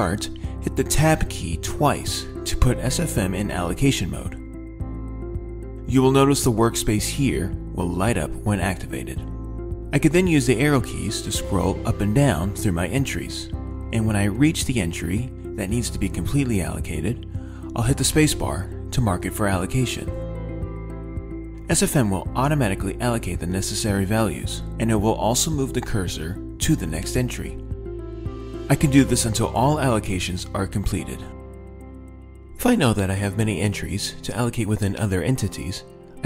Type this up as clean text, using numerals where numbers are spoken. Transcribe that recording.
start, hit the Tab key twice to put SFM in allocation mode. You will notice the workspace here will light up when activated. I could then use the arrow keys to scroll up and down through my entries, and when I reach the entry that needs to be completely allocated, I'll hit the spacebar to mark it for allocation. SFM will automatically allocate the necessary values, and it will also move the cursor to the next entry. I can do this until all allocations are completed. If I know that I have many entries to allocate within other entities,